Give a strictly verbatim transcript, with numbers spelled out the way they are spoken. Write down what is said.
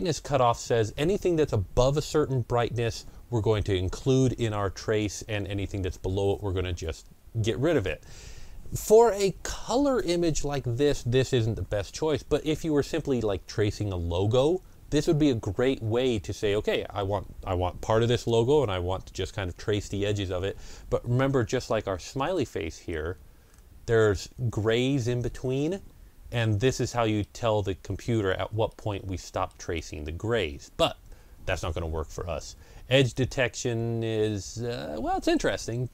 Brightness cutoff says anything that's above a certain brightness we're going to include in our trace, and anything that's below it we're going to just get rid of it. For a color image like this, this isn't the best choice, but if you were simply like tracing a logo, this would be a great way to say, okay, I want I want part of this logo and I want to just kind of trace the edges of it. But remember, just like our smiley face here, there's grays in between, and this is how you tell the computer at what point we stop tracing the grays. But that's not going to work for us. Edge detection is, uh, well, it's interesting,